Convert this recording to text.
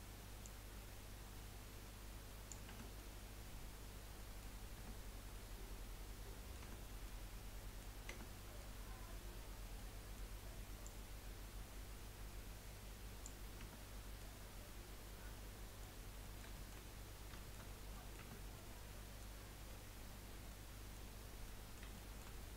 (no speech)